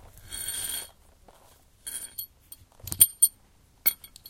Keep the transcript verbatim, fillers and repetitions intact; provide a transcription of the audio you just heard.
(no speech)